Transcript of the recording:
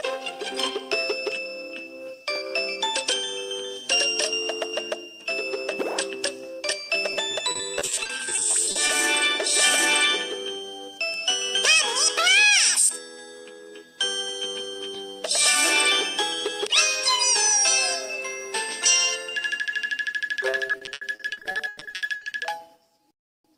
(no speech)